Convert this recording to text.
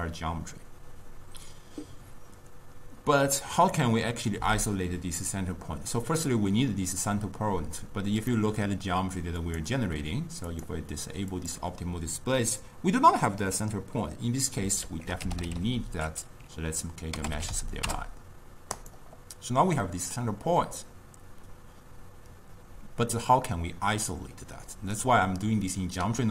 geometry. But how can we actually isolate this center point? So firstly, we need this center point. But if you look at the geometry that we're generating, so if we disable this optimal displace, we do not have the center point. In this case, we definitely need that. So let's make a meshes thereby. So now we have this center point. But how can we isolate that? That's why I'm doing this in geometry